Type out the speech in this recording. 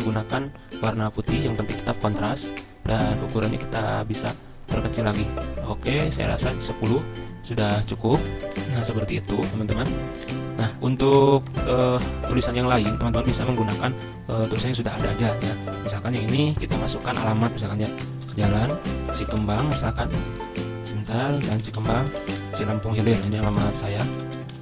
gunakan warna putih, yang penting tetap kontras, dan ukurannya kita bisa perkecil lagi. Oke, saya rasa 10 sudah cukup. Nah, seperti itu teman-teman. Nah, untuk tulisan yang lain teman-teman bisa menggunakan tulisan yang sudah ada aja ya. Misalkan yang ini kita masukkan alamat, misalkan ya, Jalan Cikembang misalkan, sebentar, Jalan Cikembang Cilampung Hilir, ini alamat saya.